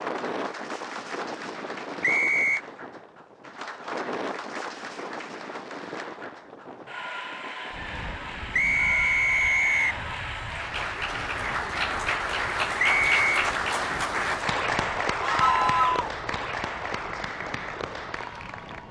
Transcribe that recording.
(no speech)